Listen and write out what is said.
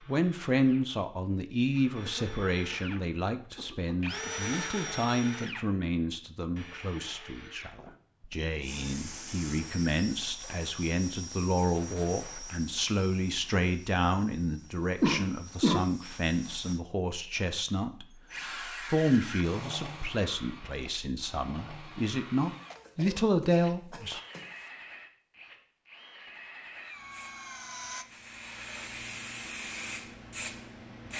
When friends are on the eve of separation, they like to spend the little time that remains to them close to each other. "Jane," he recommenced, as we entered the laurel walk and slowly strayed down in the direction of the sunk fence and the horse-chestnut, "Thornfield is a pleasant place in summer, is it not?" Little Adele was